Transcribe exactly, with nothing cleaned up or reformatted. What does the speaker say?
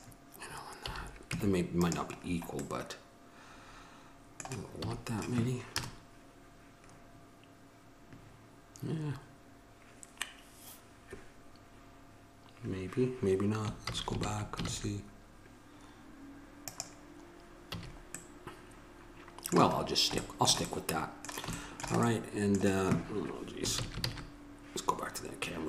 You know, and that. It, may, it might not be equal, but I don't want that many. Yeah. Maybe, maybe not. Let's go back and see. Well, I'll just stick. I'll stick with that. All right, and uh, oh geez, let's go back to that camera